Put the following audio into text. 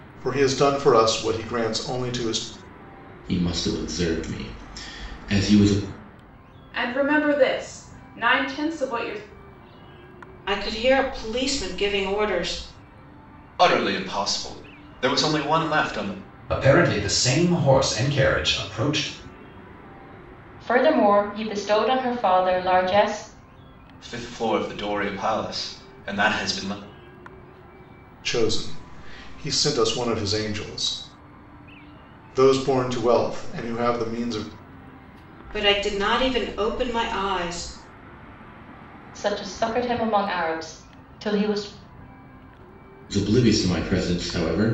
For he has done for us what he grants only to his... He must have observed me, as he was... And remember this, 9/10 of what you're... I could hear a policeman giving orders. Utterly impossible. There was only one left on the... Apparently the same horse and carriage approached. Furthermore, he bestowed on her father largesse... 5th floor of the Doria Palace, and that has been... chosen. He sent us one of his angels. Those born to wealth, and who have the means of... But I did not even open my eyes. Such as succored him among Arabs, till he was... Oblivious to my presence, however.